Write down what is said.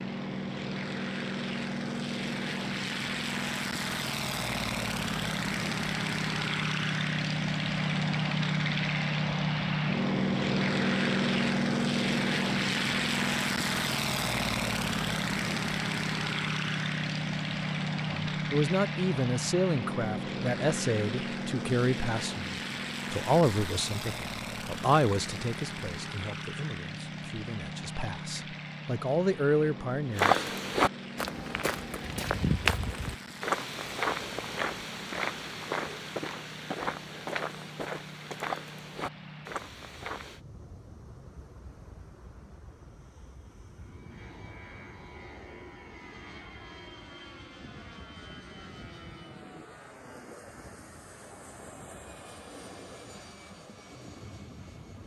It was not even a sailing craft that essayed to carry passengers, so Oliver was sent ahead, while I was to take his place to help the immigrants through the Neches Pass. Like all the earlier pioneers,